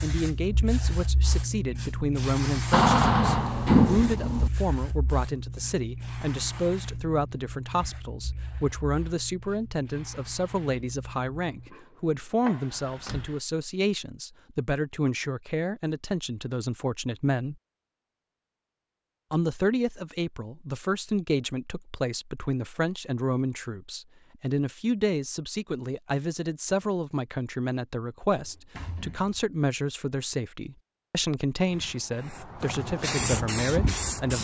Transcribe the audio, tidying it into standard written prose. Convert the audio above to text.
in the engagements which succeeded between the Roman and French troops, the wounded of the former were brought into the city and disposed throughout the different hospitals, which were under the superintendence of several ladies of high rank, who had formed themselves into associations, the better to ensure care and attention to those unfortunate men. On the 30th of April the first engagement took place between the French and Roman troops, and in a few days subsequently I visited several of my countrymen at their request, to concert measures for their safety. The possession contained, she said, their certificates of her marriage and of